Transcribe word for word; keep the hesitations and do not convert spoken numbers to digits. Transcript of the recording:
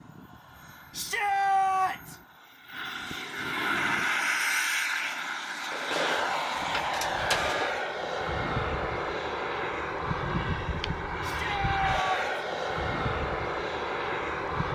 Shit!